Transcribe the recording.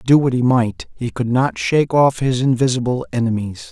Do what he might, he could not shake off his invisible enemies.